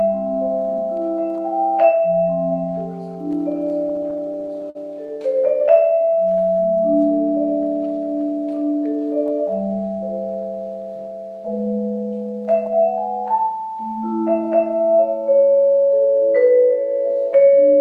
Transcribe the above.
(no speech)